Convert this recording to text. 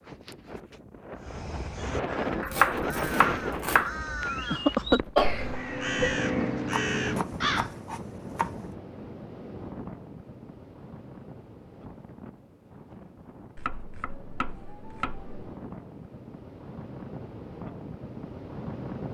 (no speech)